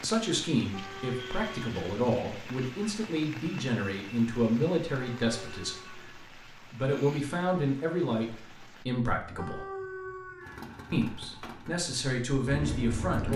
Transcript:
Such a scheme, if practicable at all, would instantly degenerate into a military despotism, but it will be found in every light impracticable. Schemes necessary to avenge the affront